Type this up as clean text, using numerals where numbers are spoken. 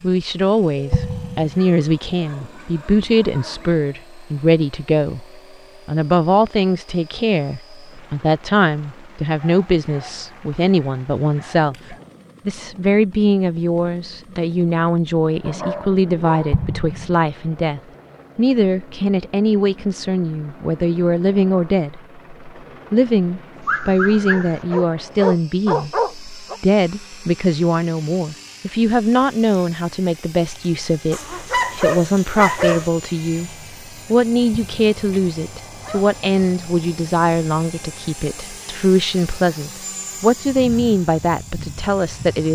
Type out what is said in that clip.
We should always, as near as we can, be booted and spurred and ready to go. And above all things take care, at that time, to have no business with anyone but oneself. This very being of yours that you now enjoy is equally divided betwixt life and death. Neither can it any way concern you whether you are living or dead. Living, by reason that you are still in being. Dead, because you are no more. If you have not known how to make the best use of it, if it was unprofitable to you, what need you care to lose it? To what end would you desire longer to keep it, fruition pleasant? What do they mean by that but to tell us that it is